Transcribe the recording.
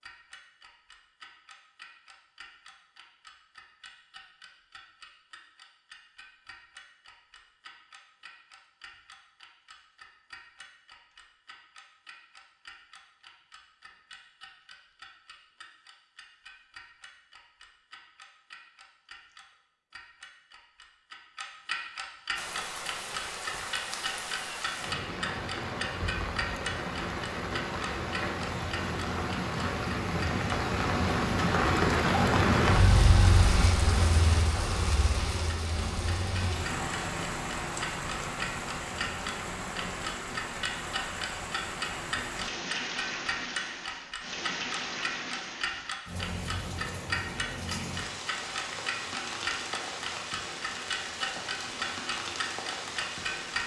(no speech)